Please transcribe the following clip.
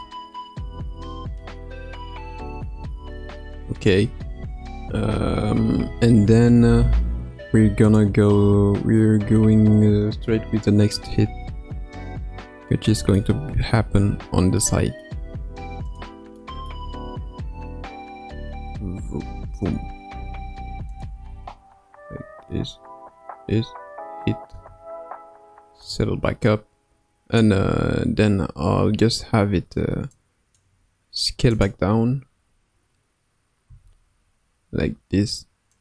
Okay. And then we're going straight with the next hit, which is going to happen on the side. Boom. Like this, hit, settle back up, and then I'll just have it scale back down like this,